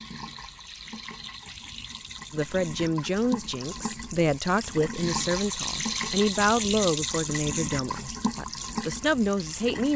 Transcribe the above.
The Fred Jim Jones Jinx they had talked with in the servants' hall, and he bowed low before the major domo. The Snub-Noses hate me